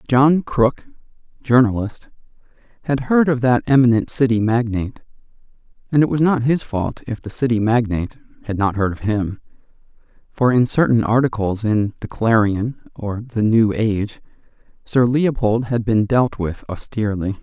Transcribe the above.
John Crook, journalist, had heard of that eminent city magnate, and it was not his fault if the city magnate had not heard of him, for in certain articles in the Clarion or the New Age, Sir Leopold had been dealt with austerely.